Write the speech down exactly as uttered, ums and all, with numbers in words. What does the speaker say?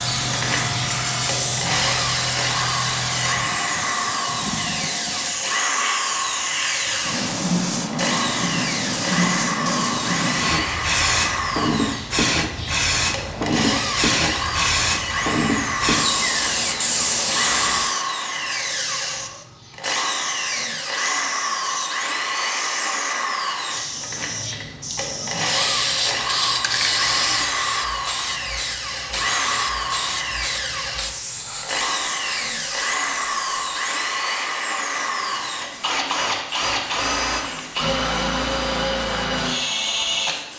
(no speech)